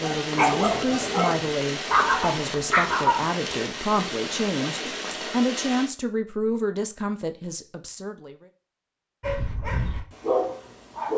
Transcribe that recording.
reportedly increased mightily, but his respectful attitude promptly changed, and a chance to reprove or discomfit his absurdly rich